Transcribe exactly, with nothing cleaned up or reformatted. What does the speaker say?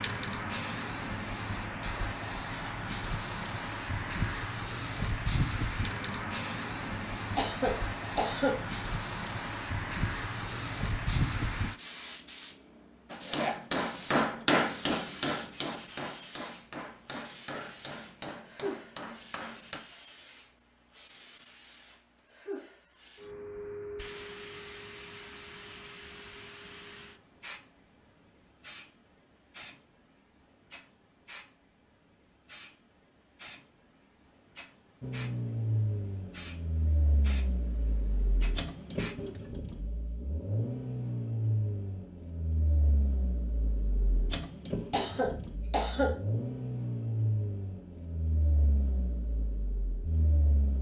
(no speech)